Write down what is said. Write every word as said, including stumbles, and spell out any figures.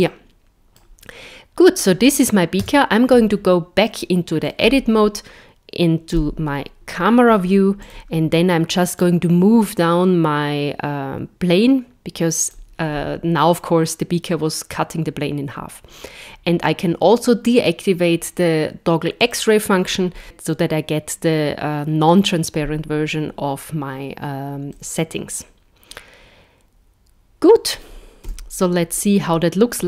Yeah. Good, so this is my beaker. I'm going to go back into the edit mode, into my camera view, and then I'm just going to move down my uh, plane, because uh, now of course the beaker was cutting the plane in half. And I can also deactivate the toggle X-ray function so that I get the uh, non-transparent version of my um, settings. Good, so let's see how that looks like.